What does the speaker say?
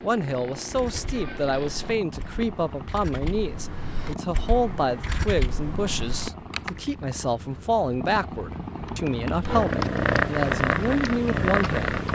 One hill was so steep that I was fain to creep up upon my knees, and to hold by the twigs and bushes, to keep myself from falling backward to me and upheld me, and as he wounded me with one hit,